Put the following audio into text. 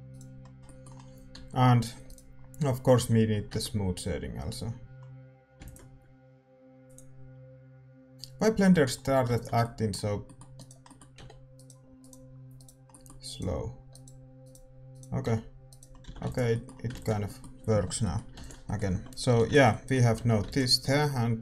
And of course we need the smooth shading also. Why Blender started acting so slow? Okay, it kind of works now again. So yeah, we have noticed here, and